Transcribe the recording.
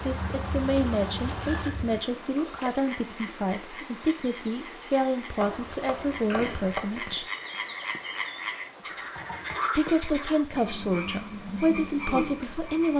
As you may imagine, with these matches they look rather undignified, and dignity is very important to every royal personage. Take off those handcuffs, soldier, for it is impossible for anyone